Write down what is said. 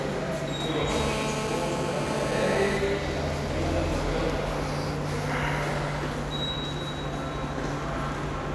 (no speech)